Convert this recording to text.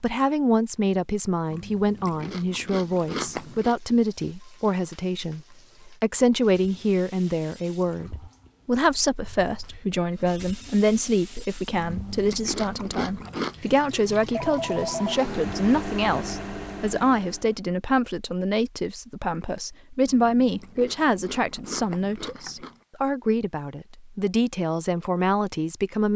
But having once made up his mind, he went on in his shrill voice, without timidity or hesitation, accentuating here and there a word. "We'll have supper first," rejoined Vernon, "and then sleep, if we can, till it is starting time. The Gauchos are agriculturists and shepherds, and nothing else, as I have stated in a pamphlet on the natives of the Pampas, written by me, which has attracted some notice." Are agreed about it. The details and formalities become a